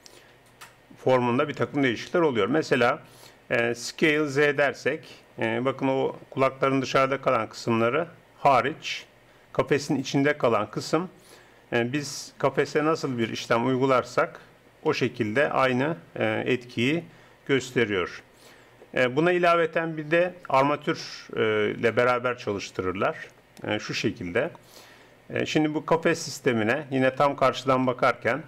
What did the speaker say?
formunda bir takım değişiklikler oluyor. Mesela scale Z dersek bakın o kulakların dışarıda kalan kısımları hariç kafesin içinde kalan kısım biz kafese nasıl bir işlem uygularsak o şekilde aynı etkiyi gösteriyor. Buna ilaveten bir de armatür ile beraber çalıştırırlar. Şu şekilde. Şimdi bu kafes sistemine yine tam karşıdan bakarken